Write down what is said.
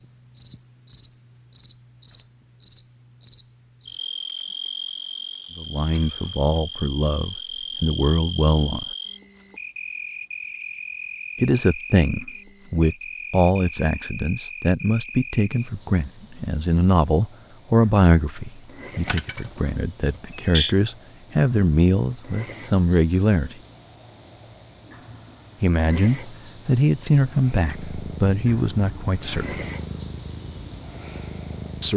The lines of all for love and the world well on. It is a thing, with all its accidents, that must be taken for granted, as in a novel or a biography. You take it for granted that the characters have their meals with some regularity. He imagined that he had seen her come back, but he was not quite certain.